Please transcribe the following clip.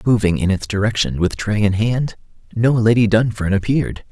Moving in its direction with tray in hand, no Lady Dunfern appeared.